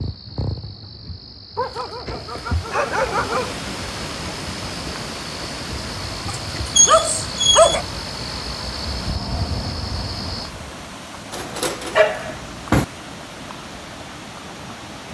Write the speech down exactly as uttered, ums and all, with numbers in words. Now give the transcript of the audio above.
(no speech)